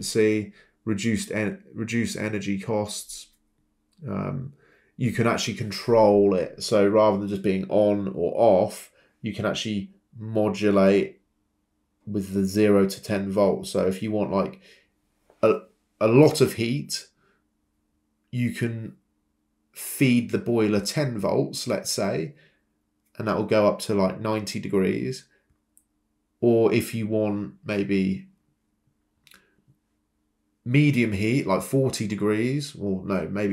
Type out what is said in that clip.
efficiency, reduce energy costs. You can actually control it. So rather than just being on or off, you can actually modulate with the 0 to 10 volts. So if you want like a lot of heat, you can feed the boiler 10 volts, let's say, and that will go up to like 90 degrees. Or if you want maybe medium heat, like 40 degrees, or no, maybe